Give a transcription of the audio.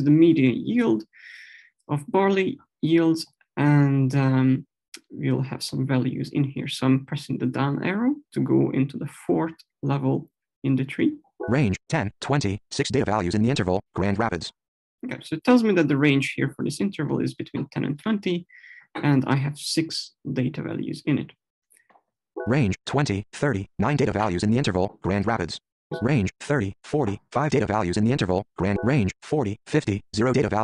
the median yield of barley yields, and we'll have some values in here. So I'm pressing the down arrow to go into the 4th level in the tree. Range 10, 20, 6 data values in the interval, Grand Rapids. Okay, so it tells me that the range here for this interval is between 10 and 20, and I have 6 data values in it. Range 20, 30, 9 data values in the interval, Grand Rapids. Range 30, 40, 5 data values in the interval, Grand. Range 40, 50, 0 data values.